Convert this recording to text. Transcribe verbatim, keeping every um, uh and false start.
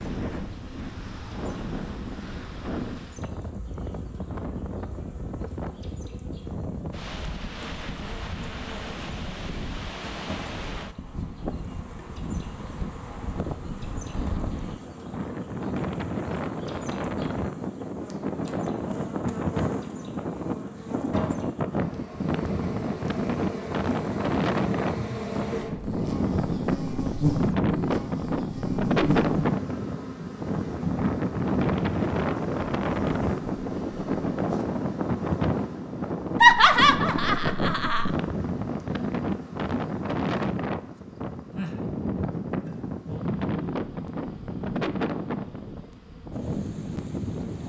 (no speech)